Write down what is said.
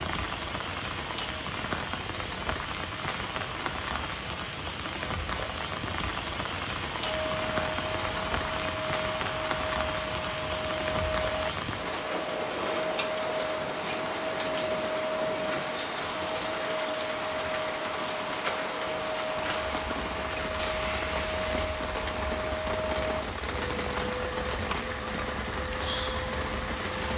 (no speech)